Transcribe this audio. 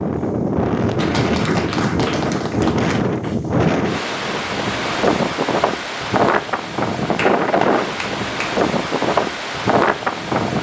(no speech)